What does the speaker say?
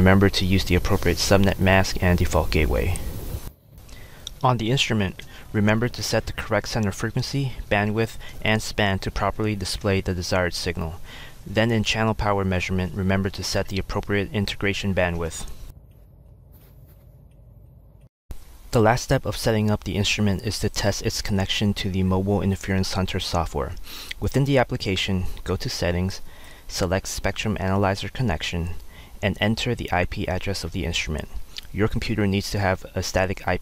Remember to use the appropriate subnet mask and default gateway. On the instrument, remember to set the correct center frequency, bandwidth, and span to properly display the desired signal. Then in channel power measurement, remember to set the appropriate integration bandwidth. The last step of setting up the instrument is to test its connection to the Mobile Interference Hunter software. Within the application, go to Settings, select Spectrum Analyzer Connection, and enter the IP address of the instrument. Your computer needs to have a static IP